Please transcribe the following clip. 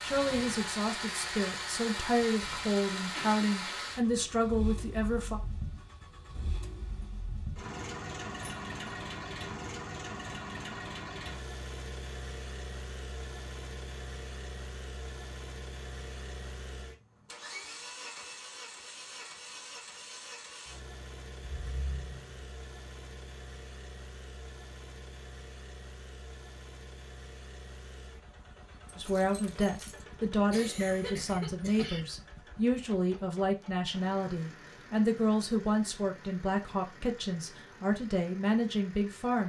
Surely his exhausted spirit, so tired of cold and crowding and the struggle with the ever-far were out of debt. The daughters married the sons of neighbors, usually of like nationality, and the girls who once worked in Black Hawk kitchens are today managing big farms